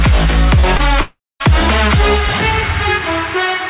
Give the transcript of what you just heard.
(no speech)